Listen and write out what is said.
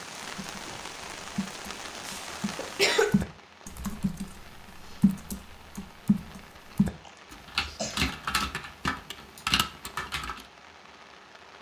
(no speech)